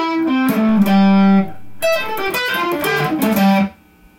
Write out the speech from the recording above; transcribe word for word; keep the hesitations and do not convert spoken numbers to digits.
(no speech)